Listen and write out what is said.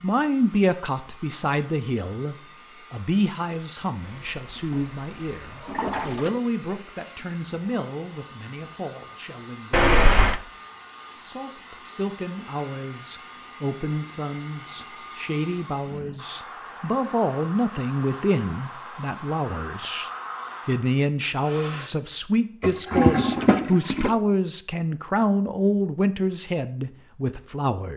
Mine be a cot beside the hill, a beehive's hum shall soothe my ear, a willowy brook that turns a mill with many a fall shall linger. Soft silken hours, open suns, shady bowers, 'bove all nothing within that lowers, Stygian showers of sweet discourse whose powers can crown old winter's head with flowers.